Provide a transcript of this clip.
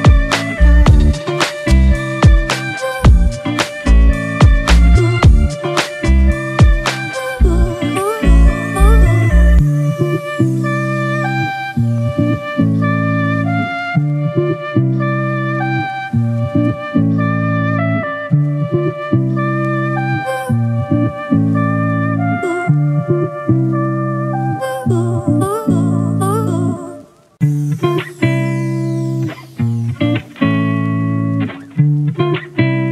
(no speech)